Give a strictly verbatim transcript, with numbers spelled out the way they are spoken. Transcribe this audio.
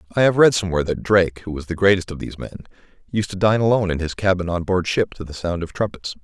I have read somewhere that Drake, who was the greatest of these men, used to dine alone in his cabin on board ship to the sound of trumpets.